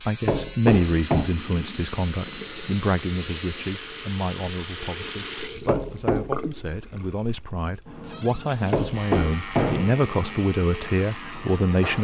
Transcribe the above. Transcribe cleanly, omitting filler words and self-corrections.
I guess many reasons influenced his conduct, in bragging of his riches and my honourable poverty. But, as I have often said, and with honest pride, what I have is my own. It never cost the widow a tear, or the nation